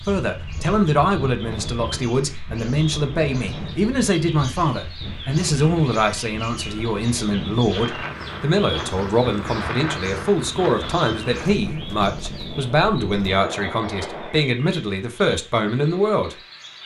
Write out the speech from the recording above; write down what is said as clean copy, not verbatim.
Further, tell him that I will administer Locksley Woods, and the men shall obey me, even as they did my father. And this is all that I say in answer to your insolent lord." The miller told Robin confidentially a full score of times that he, Much, was bound to win the archery contest, being admittedly the first bowman in the world.